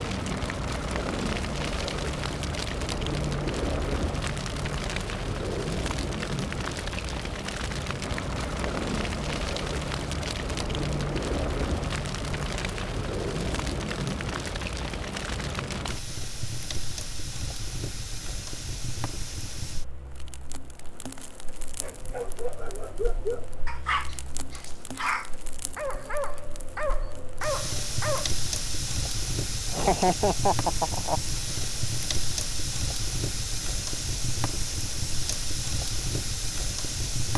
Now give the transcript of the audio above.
(no speech)